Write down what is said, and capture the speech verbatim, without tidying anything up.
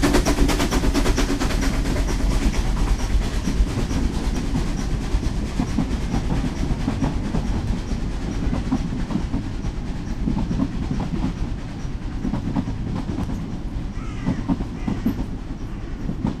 (no speech)